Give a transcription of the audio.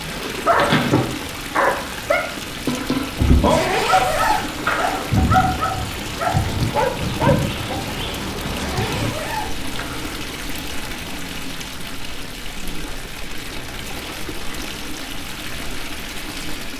(no speech)